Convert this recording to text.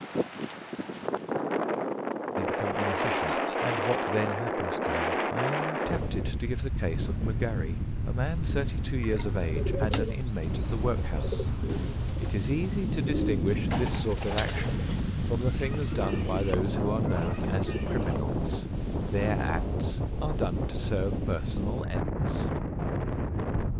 They become inefficient. And what then happens to him? I am tempted to give the case of McGarry, a man 32 years of age and an inmate of the workhouse. It is easy to distinguish this sort of action from the things done by those who are known as criminals. Their acts are done to serve personal ends.